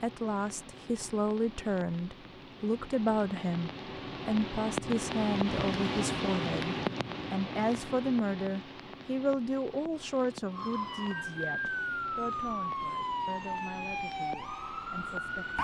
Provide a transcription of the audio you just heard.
At last he slowly turned, looked about him, and passed his hand over his forehead. "And as for the murder, he will do all sorts of good deeds yet, to atone for it, of my letter to you, and suspect